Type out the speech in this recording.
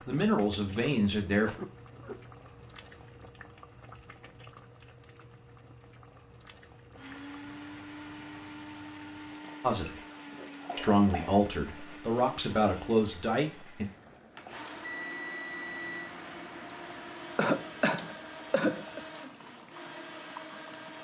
The minerals of veins are there for positive, strongly altered. The rock's about a closed dike.